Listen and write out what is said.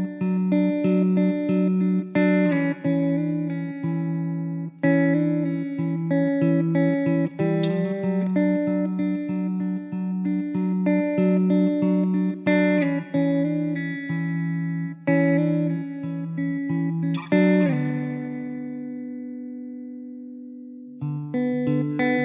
(no speech)